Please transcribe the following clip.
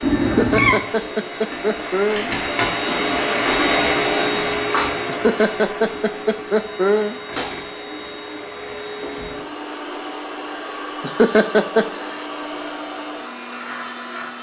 (no speech)